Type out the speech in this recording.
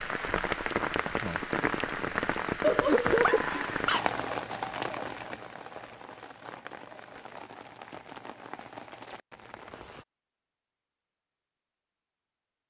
(no speech)